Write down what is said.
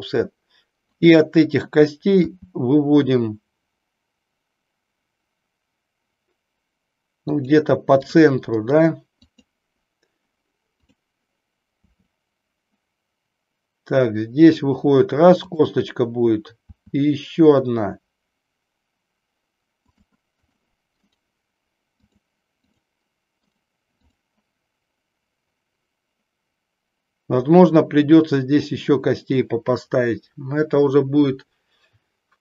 офсет. И от этих костей выводим где-то по центру, да. Так, здесь выходит раз косточка будет и еще одна. Возможно, придется здесь еще костей попоставить. Но это уже будет